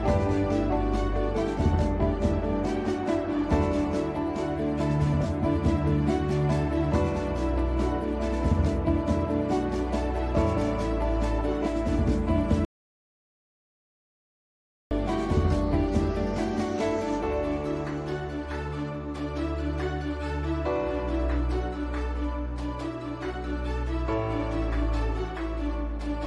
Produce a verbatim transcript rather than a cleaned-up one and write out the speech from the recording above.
(no speech)